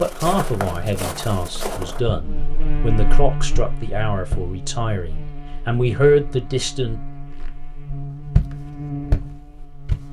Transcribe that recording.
But half of our heavy task was done when the clock struck the hour for retiring, and we heard the distant